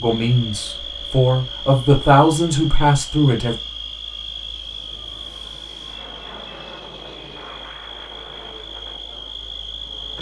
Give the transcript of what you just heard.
means, for of the thousands who pass through it have